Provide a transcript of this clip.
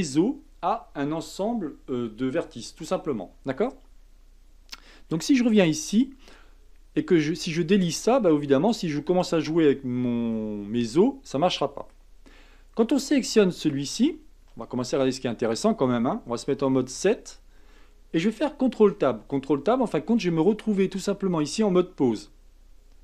réseau a un ensemble de vertices, tout simplement. D'accord? Donc si je reviens ici, et que si je délie ça, bah, évidemment, si je commence à jouer avec mes os, ça ne marchera pas. Quand on sélectionne celui-ci, on va commencer à regarder ce qui est intéressant quand même, hein. On va se mettre en mode 7, et je vais faire CTRL-TAB. CTRL-TAB, en fin de compte, je vais me retrouver tout simplement ici en mode pause.